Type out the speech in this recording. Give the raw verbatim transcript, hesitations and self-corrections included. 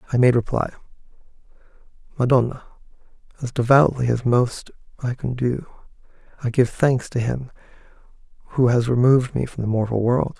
I made reply, Madonna, as devoutly as most I can do, I give thanks to him who has removed me from the mortal world.